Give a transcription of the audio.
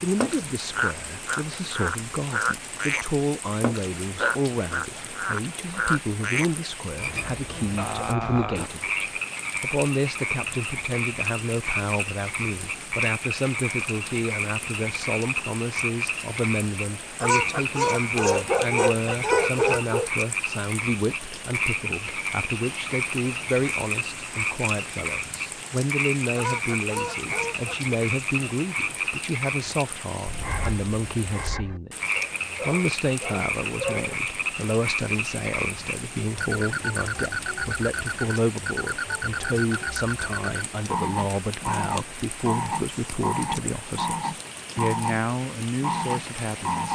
In the middle of this square, there was a sort of garden, with tall iron railings all round it, and each of the people who were in the square had a key to open the gate of it. Upon this, the captain pretended to have no power without me, but after some difficulty, and after their solemn promises of amendment, they were taken on board, and were, some time after, soundly whipped and pickled, after which they proved very honest and quiet fellows. Gwendolen may have been lazy, and she may have been greedy, but she had a soft heart, and the monkey had seen this. One mistake, however, was made. The lower studding sail, instead of being hauled in on deck, was let to fall overboard, and towed some time under the larboard bow before it was reported to the officers. We had now a new source of happiness.